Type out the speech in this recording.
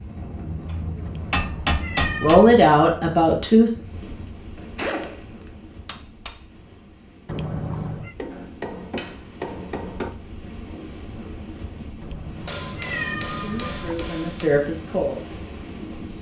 Roll it out about 2. The fruit when the syrup is cold.